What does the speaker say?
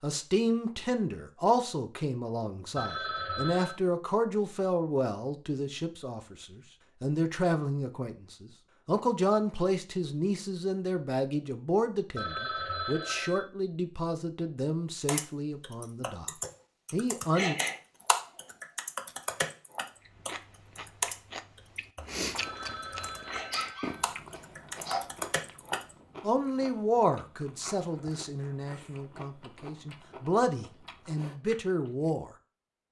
A steam tender also came alongside, and after a cordial farewell to the ship's officers and their traveling acquaintances, Uncle John placed his nieces and their baggage aboard the tender, which shortly deposited them safely upon the dock. Only war could settle this international complication, bloody and bitter war.